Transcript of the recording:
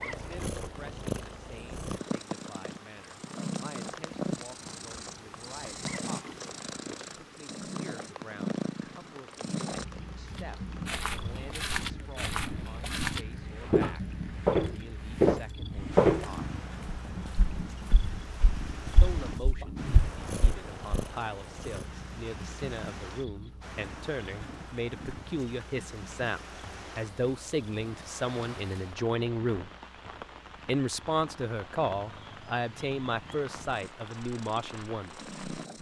This progression in the same dignified manner. My attention walking goes to a variety of obstacles, which quickly cleared the ground a couple of feet at each step and landed me sprawling on my face or back, feeling each second more hot. Sola motioned me to be seated upon a pile of silks near the center of the room, and turning, made a peculiar hissing sound, as though signaling to someone in an adjoining room. In response to her call, I obtained my first sight of a new Martian wonder.